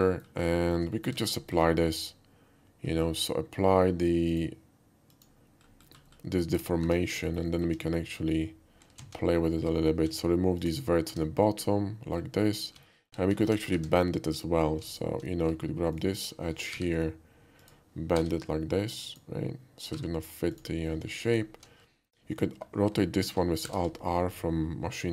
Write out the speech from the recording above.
and we could just apply this, you know, so apply this deformation, and then we can actually play with it a little bit. So remove these verts in the bottom like this, and we could actually bend it as well. So, you know, you could grab this edge here, bend it like this, right? So it's gonna fit the shape. You could rotate this one with Alt-R from machine